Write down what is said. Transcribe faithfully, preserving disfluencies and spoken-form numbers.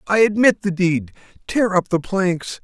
I admit the deed. Tear up the planks.